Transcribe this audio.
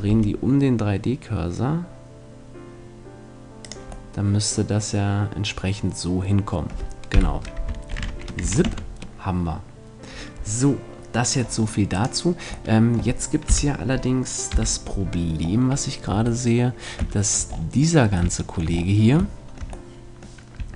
Drehen die um den 3D-Cursor, dann müsste das ja entsprechend so hinkommen. Genau. Zip haben wir. So, das jetzt so viel dazu. Jetzt gibt es hier allerdings das Problem, was ich gerade sehe, dass dieser ganze Kollege hier